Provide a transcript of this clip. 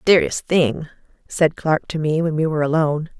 mysterious thing," said Clark to me when we were alone.